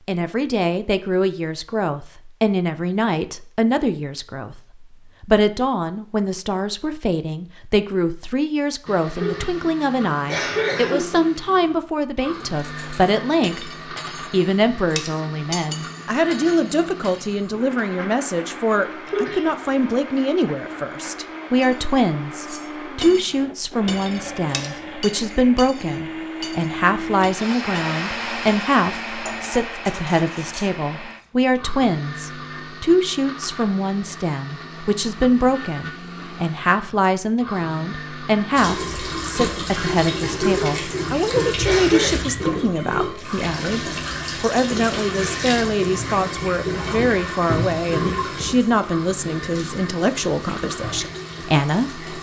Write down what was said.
In every day they grew a year's growth, and in every night another year's growth. But at dawn, when the stars were fading, they grew 3 years' growth in the twinkling of an eye. It was some time before the babe took, but at length, even emperors are only men. I had a deal of difficulty in delivering your message, for I could not find Blakeney anywhere at first. We are twins, 2 shoots from one stem, which has been broken, and half lies in the ground, and half sits at the head of this table. We are twins, 2 shoots from one stem, which has been broken, and half lies in the ground, and half sits at the head of this table. I wonder what your ladyship is thinking about, he added, for evidently this fair lady's thoughts were very far away, and she had not been listening to his intellectual conversation. Anna,